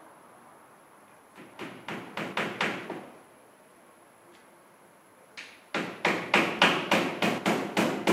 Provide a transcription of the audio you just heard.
(no speech)